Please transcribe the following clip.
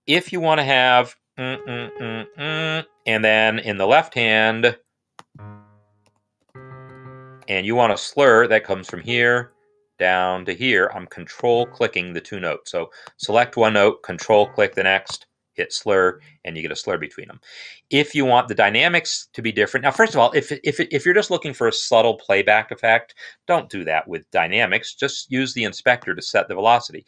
if you want to have and then in the left hand, and you want a slur that comes from here down to here, I'm control clicking the two notes. So select one note, control click the next, hit slur, and you get a slur between them. If you want the dynamics to be different, now first of all, if you're just looking for a subtle playback effect, don't do that with dynamics. Just use the inspector to set the velocity.